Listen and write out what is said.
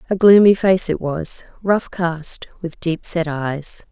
A gloomy face it was, rough cast, with deep-set eyes.